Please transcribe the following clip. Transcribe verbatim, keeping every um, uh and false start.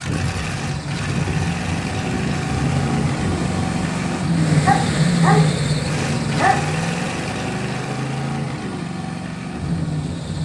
(no speech)